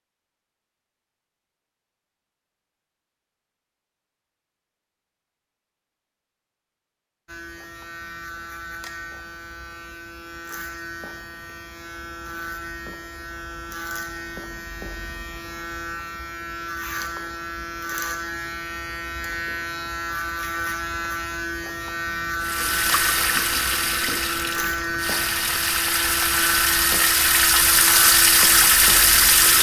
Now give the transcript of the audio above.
(no speech)